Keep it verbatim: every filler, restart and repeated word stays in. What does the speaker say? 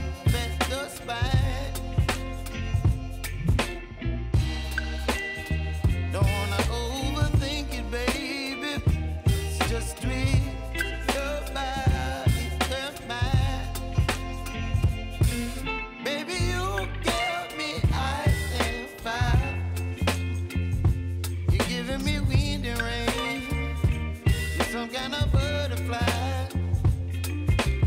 met us back. Don't wanna overthink it, baby. It's just dream about it, man. Baby, you give me ice and fire. You're giving me wind and rain. You're some kind of butterfly.